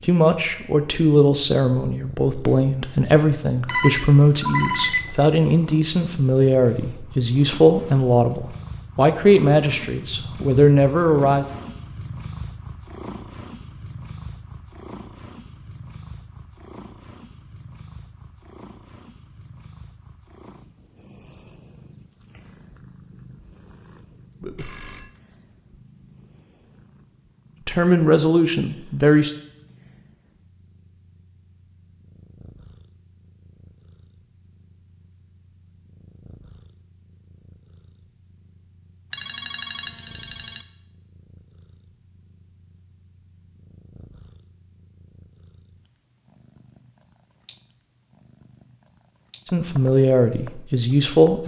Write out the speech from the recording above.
Too much or too little ceremony are both blamed, and everything which promotes ease, without an indecent familiarity, is useful and laudable. Why create magistrates where there never arrives? Determined resolution, very... Familiarity is useful